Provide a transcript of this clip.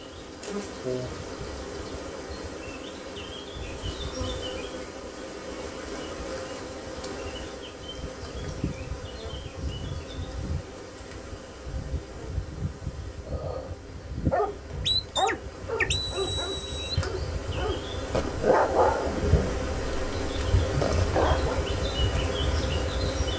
(no speech)